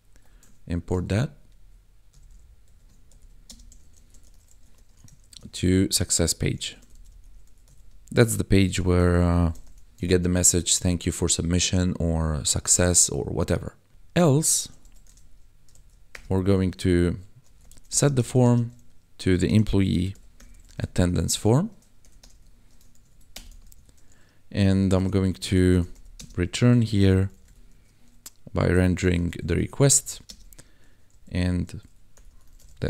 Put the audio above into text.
Import that to success page. That's the page where you get the message, thank you for submission or success or whatever. Else, we're going to set the form to the employee attendance form. And I'm going to return here by rendering the request, and